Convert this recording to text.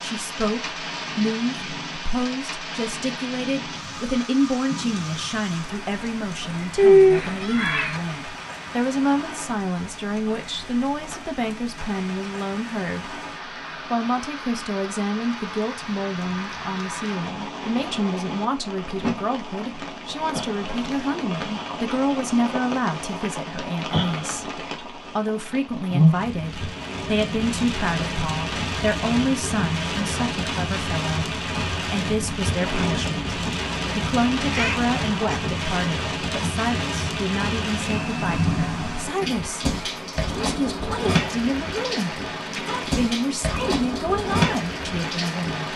She spoke, moved, posed, gesticulated, with an inborn genius shining through every motion and tone like an illuminating lamp. There was a moment's silence, during which the noise of the banker's pen was alone heard, while Monte Cristo examined the gilt molding on the ceiling. The matron doesn't want to repeat her girlhood. She wants to repeat her honeymoon. The girl was never allowed to visit her Aunt Annice. Although frequently invited, they had been too proud of Paul, their only son and such a clever fellow, and this was their punishment. He clung to Deborah and wept at parting, but Cyrus did not even say goodbye to her. "Cyrus, whiskey is plentiful in the room. Acting and reciting and going on," she had been a woman.